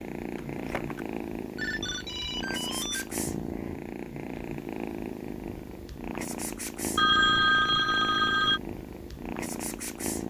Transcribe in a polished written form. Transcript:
(no speech)